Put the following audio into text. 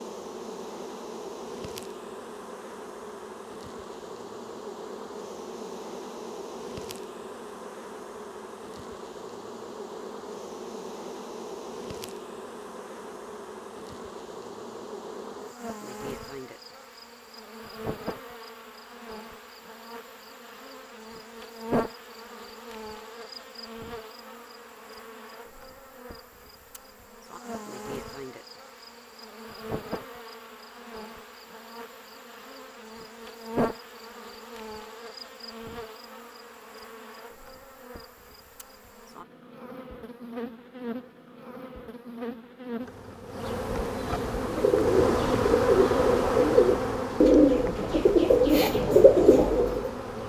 (no speech)